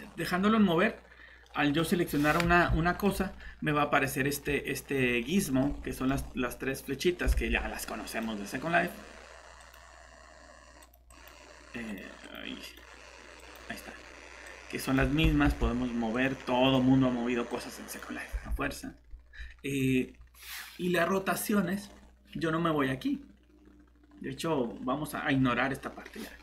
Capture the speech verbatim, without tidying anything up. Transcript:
dejándolo en mover, al yo seleccionar una, una cosa, me va a aparecer este, este gizmo, que son las, las tres flechitas que ya las conocemos de Second Life. Eh, ahí, ahí está. Que son las mismas, podemos mover, todo el mundo ha movido cosas en Second Life a fuerza. Eh, y las rotaciones, yo no me voy aquí. De hecho, vamos a ignorar esta parte ya.